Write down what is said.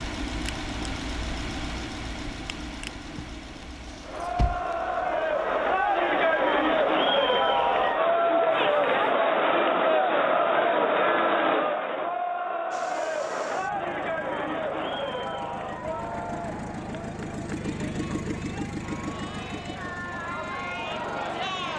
(no speech)